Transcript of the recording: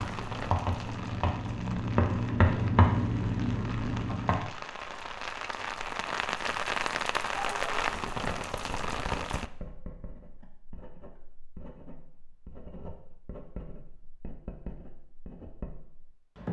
(no speech)